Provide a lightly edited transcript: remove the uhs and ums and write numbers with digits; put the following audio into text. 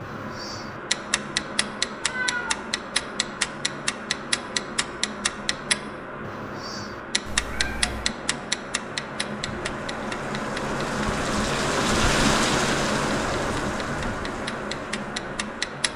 (no speech)